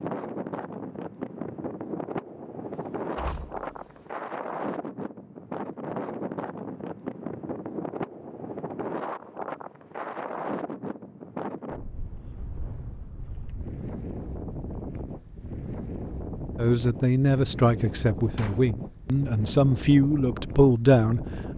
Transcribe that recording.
That they never strike except with their wing, and some few looked pulled down,